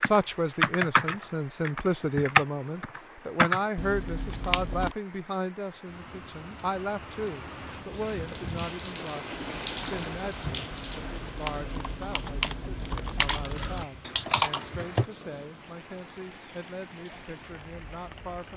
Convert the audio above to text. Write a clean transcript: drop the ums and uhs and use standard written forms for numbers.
Such was the innocence and simplicity of the moment that when I heard Mrs. Todd laughing behind us in the kitchen I laughed too. But William did not even blush, in imagining that he was large and stout like his sister, Almira Todd, and, strange to say, my fancy had led me to picture him not far from